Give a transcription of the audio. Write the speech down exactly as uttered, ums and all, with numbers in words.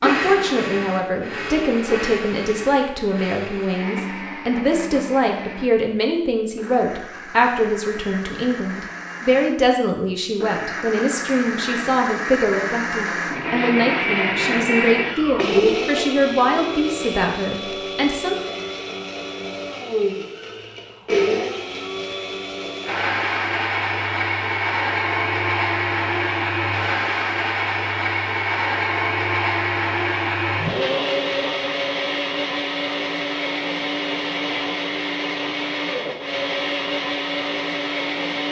Unfortunately, however, Dickens had taken a dislike to American ways, and this dislike appeared in many things he wrote after his return to England. Very desolately she wept when in a stream she saw her figure reflected, and when night came she was in great fear, for she heard wild beasts about her, and some